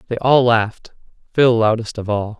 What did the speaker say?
They all laughed, Phil loudest of all.